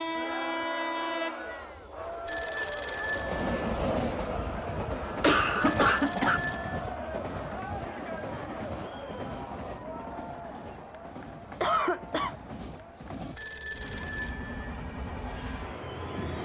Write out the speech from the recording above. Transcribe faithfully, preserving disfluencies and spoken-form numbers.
(no speech)